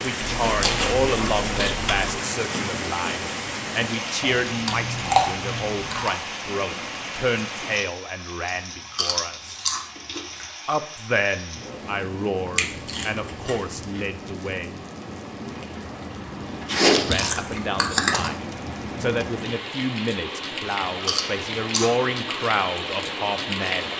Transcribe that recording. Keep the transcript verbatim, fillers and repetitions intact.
We charged all along that vast circular line, and we cheered mightily when the whole front broke, turned tail, and ran before us. Up then, I roared, and of course led the way. We ran up and down the line, so that within a few minutes Plow was facing a roaring crowd of half-mad